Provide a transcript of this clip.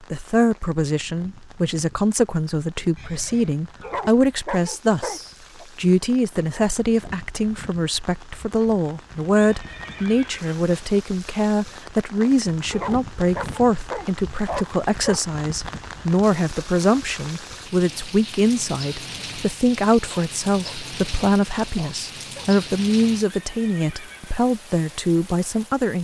The third proposition, which is a consequence of the two preceding, I would express thus. Duty is the necessity of acting from respect for the law. In a word, nature would have taken care that reason should not break forth into practical exercise, nor have the presumption, with its weak insight, to think out for itself the plan of happiness, and of the means of attaining it, impelled thereto by some other